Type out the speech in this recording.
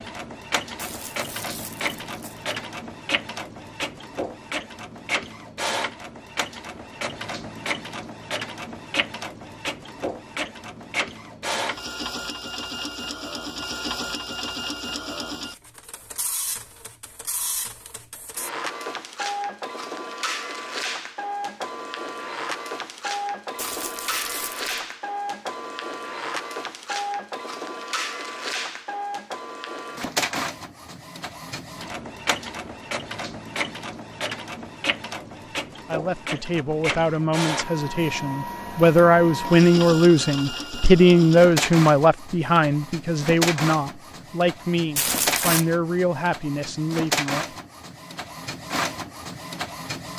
I left the table without a moment's hesitation, whether I was winning or losing, pitying those whom I left behind because they would not, like me, find their real happiness in leaving it.